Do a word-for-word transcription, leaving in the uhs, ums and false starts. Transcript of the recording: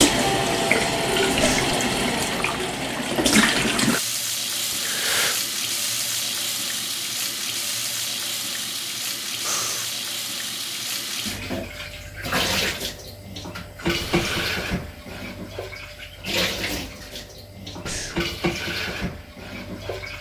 (no speech)